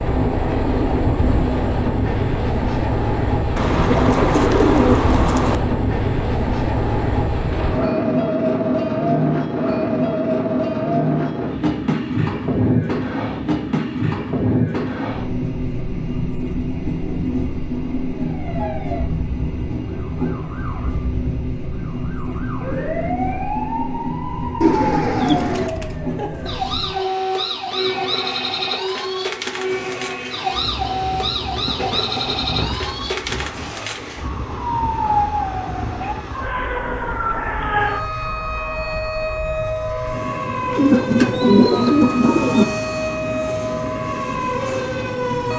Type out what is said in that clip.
(no speech)